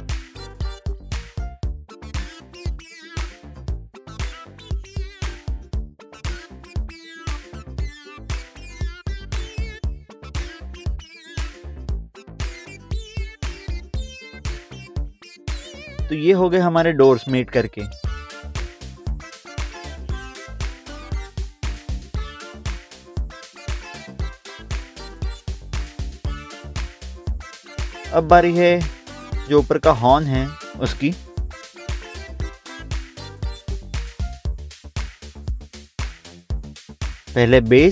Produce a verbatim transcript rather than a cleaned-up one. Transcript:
तो ये हो गए हमारे डोर्स मेट करके। अब बारी है जो ऊपर का हॉर्न है उसकी। पहले बेस